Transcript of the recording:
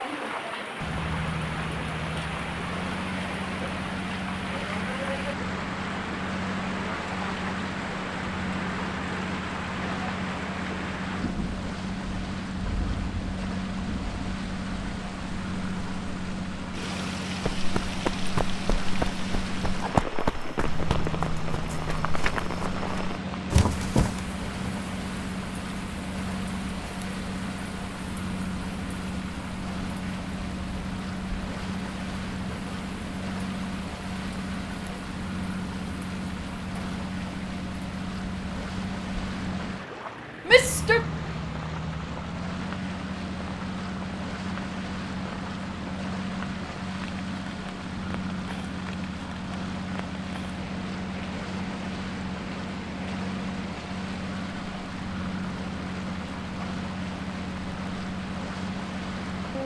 (no speech)